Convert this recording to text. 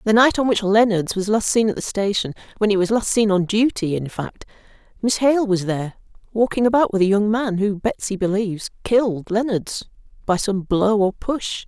The night on which Leonards was last seen at the station, when he was last seen on duty, in fact, Miss Hale was there, walking about with a young man who, Betsy believes, killed Leonards by some blow or push.